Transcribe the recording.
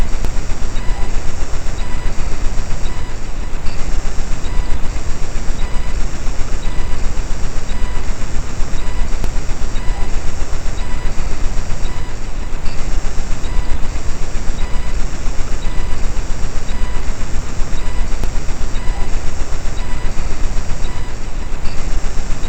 (no speech)